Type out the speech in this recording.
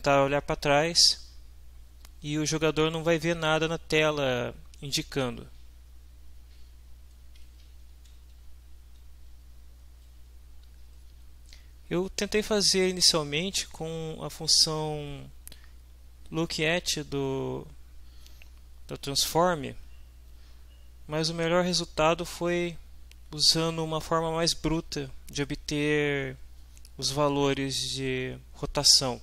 tentar olhar para trás e o jogador não vai ver nada na tela indicando. Eu tentei fazer inicialmente com a função lookAt do Transform, mas o melhor resultado foi usando uma forma mais bruta de obter os valores de rotação.